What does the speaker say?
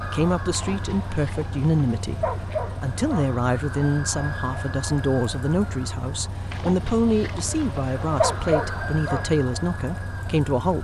came up the street in perfect unanimity, until they arrived within some half a dozen doors of the notary's house, when the pony, deceived by a brass plate beneath a tailor's knocker, came to a halt.